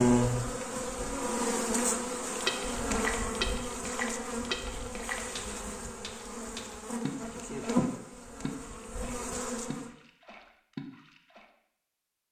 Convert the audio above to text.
(no speech)